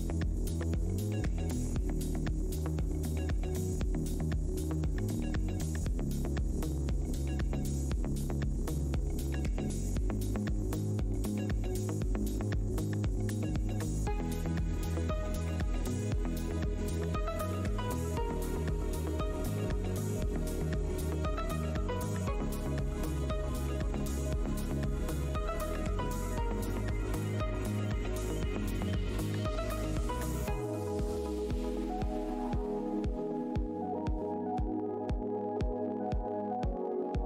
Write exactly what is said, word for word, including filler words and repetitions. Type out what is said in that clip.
(no speech)